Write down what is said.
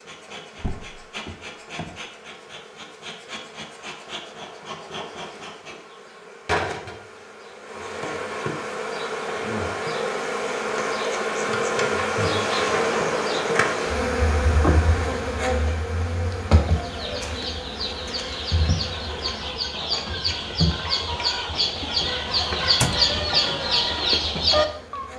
(no speech)